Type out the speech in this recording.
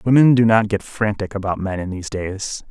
Women do not get frantic about men in these days.